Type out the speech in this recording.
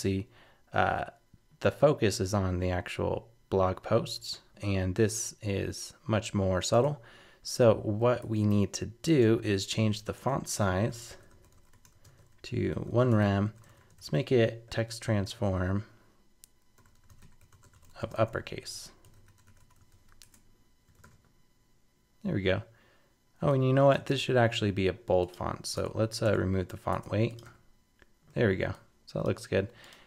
see, the focus is on the actual blog posts, and this is much more subtle. So what we need to do is change the font size to 1 rem. Let's make it text transform of uppercase. There we go. Oh, and you know what? This should actually be a bold font. So let's remove the font weight. There we go. So that looks good.